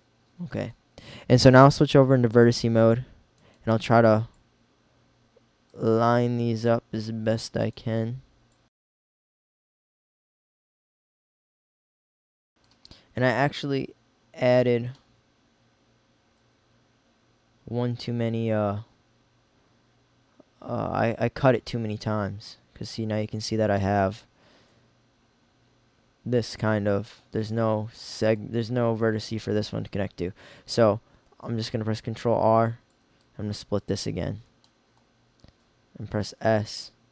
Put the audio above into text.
Okay. And so now I'll switch over into vertice mode, and I'll try to line these up as best I can. And I actually added one too many, I cut it too many times. Because see, now you can see that I have this kind of, there's no vertice for this one to connect to. So I'm just going to press Control R. I'm going to split this again. And press S.